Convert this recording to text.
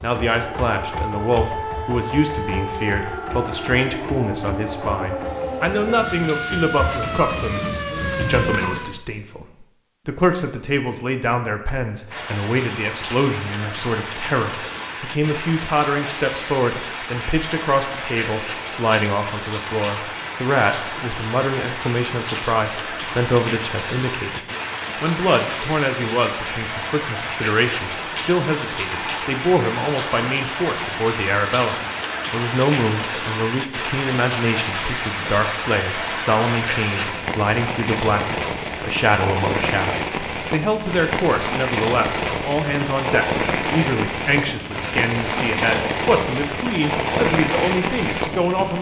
Now the eyes clashed, and the wolf, who was used to being feared, felt a strange coolness on his spine. "I know nothing of filibuster customs." The gentleman was disdainful. The clerks at the tables laid down their pens and awaited the explosion in a sort of terror. He came a few tottering steps forward, then pitched across the table, sliding off onto the floor. The rat, with a muttering exclamation of surprise, bent over the chest indicated. When Blood, torn as he was between conflicting considerations, still hesitated, they bore him almost by main force aboard the Arabella. There was no moon, and Lelouch's keen imagination pictured the dark slayer, solemn and clean, gliding through the blackness, a shadow among shadows. They held to their course, nevertheless, all hands on deck, eagerly, anxiously scanning the sea ahead. "What will it be? I believe the only thing is to go and offer